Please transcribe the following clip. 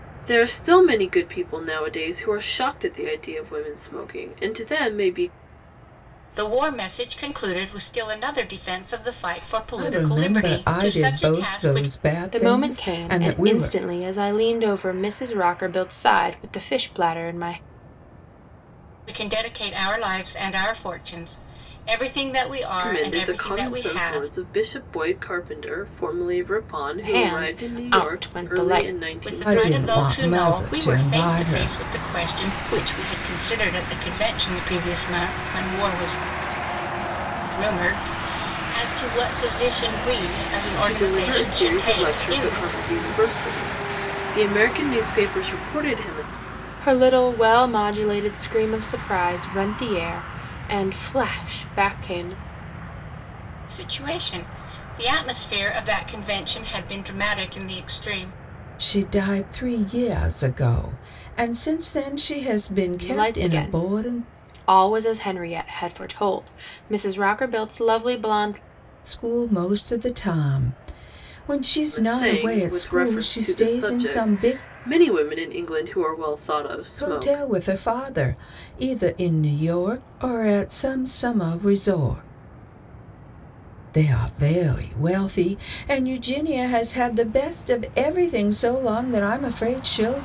There are still many good people nowadays who are shocked at the idea of women smoking, and to them may be... The war message concluded with still another defense of the fight for political liberty. I did both those bad things. The moment came, and instantly, as I leaned over Mrs. Rockerbilt's side with the fish platter in my... We can dedicate our lives and our fortunes, everything that we are and everything that we have. The common sense words of Bishop Boyd Carpenter, formerly of Ripon, who arrived in New York early in 19... With the pride of those who know, we were face to face with the question, which we had considered at the convention the previous month when war was rumored, as to what position we, as an organization, should take in this. The American newspapers reported him. Her little, well-modulated scream of surprise rent the air, and flash, back came situation. The atmosphere of that convention had been dramatic in the extreme. She died 3 years ago, and since then she has been kept in a boarding... All was as Henriette had foretold. Mrs. Rockerbilt's lovely blonde... School most of the time. When she's not away at school, she stays in some big... Many women in England who are well thought of smoke. Hotel with her father, either in New York or at some summer resort. They are very wealthy, and Eugenia has had the best of everything so long that I'm afraid she'll